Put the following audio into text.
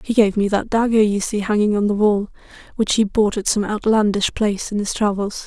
He gave me that dagger you see hanging on the wall, which he bought at some outlandish place in his travels.